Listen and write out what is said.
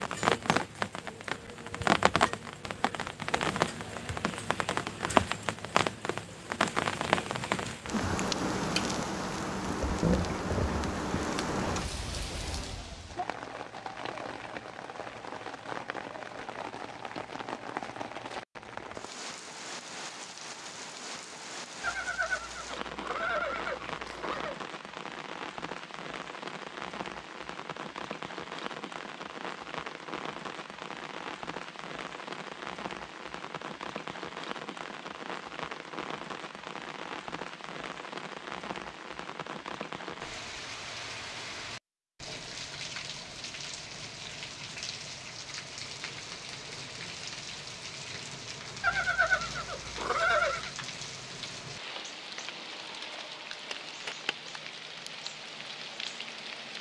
(no speech)